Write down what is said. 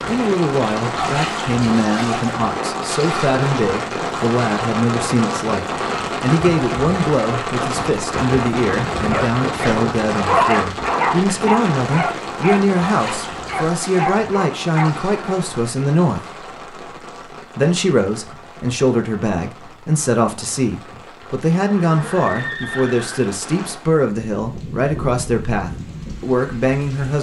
In a little while, back came a man with an ox, so fat and big, the lad had never seen its like, and he gave it one blow with his fist under the ear, and down it fell dead on the floor. "We must get on, mother. We are near a house, for I see a bright light shining quite close to us in the north." Then she rose, and shouldered her bag, and set off to see. But they hadn't gone far before there stood a steep spur of the hill right across their path, Work banging her husband